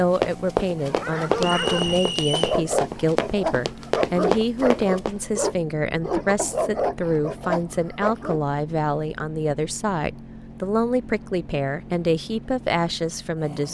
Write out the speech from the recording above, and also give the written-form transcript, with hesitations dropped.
though it were painted on a Brobdingnagian piece of gilt paper, and he who dampens his finger and thrusts it through finds an alkali valley on the other side, the lonely prickly pear, and a heap of ashes from a